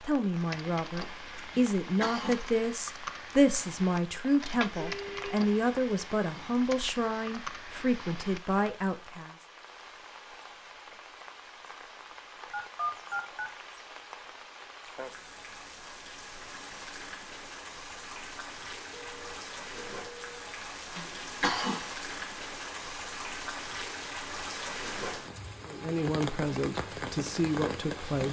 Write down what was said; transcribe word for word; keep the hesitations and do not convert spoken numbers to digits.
Tell me, my Robert, is it not that this, this is my true temple, and the other was but a humble shrine frequented by outcasts? Anyone present to see what took place.